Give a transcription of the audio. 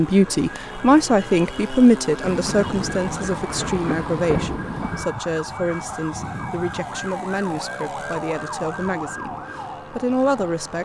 beauty might, I think, be permitted under circumstances of extreme aggravation, such as, for instance, the rejection of a manuscript by the editor of a magazine. But in all other respects,